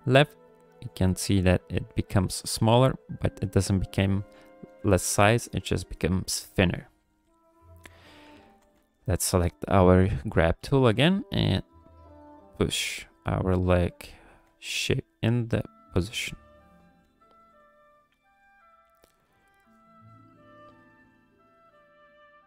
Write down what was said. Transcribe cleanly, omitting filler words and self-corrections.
left, you can see that it becomes smaller, but it doesn't become less size, it just becomes thinner. Let's select our grab tool again and push our leg shape in the position.